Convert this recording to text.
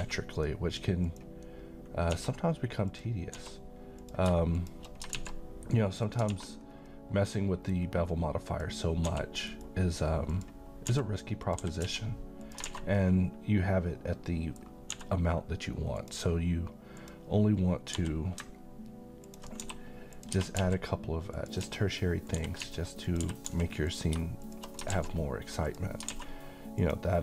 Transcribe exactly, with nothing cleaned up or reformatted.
metrically, which can uh, sometimes become tedious. Um, you know, sometimes messing with the bevel modifier so much is um, is a risky proposition, and you have it at the amount that you want. So you only want to just add a couple of uh, just tertiary things just to make your scene have more excitement. You know, that